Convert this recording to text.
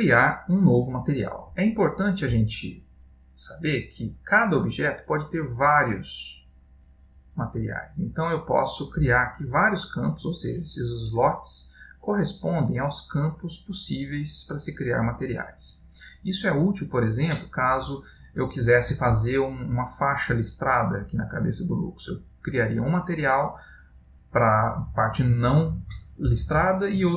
criar um novo material. É importante a gente saber que cada objeto pode ter vários materiais. Então eu posso criar aqui vários campos, ou seja, esses slots correspondem aos campos possíveis para se criar materiais. Isso é útil, por exemplo, caso eu quisesse fazer uma faixa listrada aqui na cabeça do Lux. Eu criaria um material para a parte não listrada e outro